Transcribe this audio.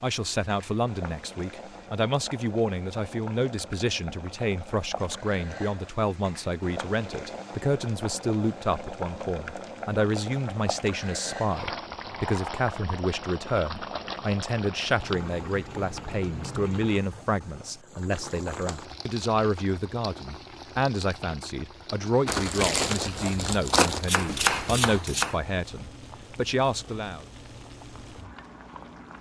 I shall set out for London next week, and I must give you warning that I feel no disposition to retain Thrushcross Grange beyond the 12 months I agreed to rent it. The curtains were still looped up at one corner, and I resumed my station as spy, because if Catherine had wished to return, I intended shattering their great glass panes to 1,000,000 of fragments unless they let her out. To desire a view of the garden, and, as I fancied, adroitly dropped Mrs. Dean's note into her knee, unnoticed by Hareton. But she asked aloud,